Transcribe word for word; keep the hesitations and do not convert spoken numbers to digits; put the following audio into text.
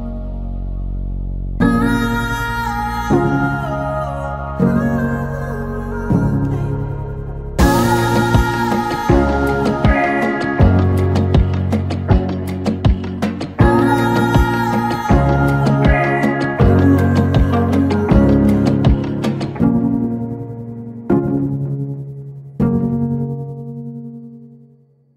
(no speech)